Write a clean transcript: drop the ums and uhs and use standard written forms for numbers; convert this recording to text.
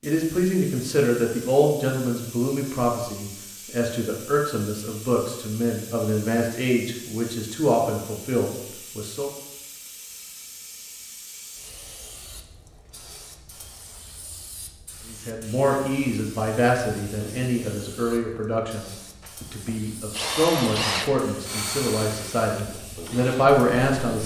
It is pleasing to consider that the old gentleman's gloomy prophecy as to the irksomeness of books to men of an advanced age, which is too often fulfilled, was so... He had more ease and vivacity than any of his earlier productions to be of so much importance in civilized society, that if I were asked on the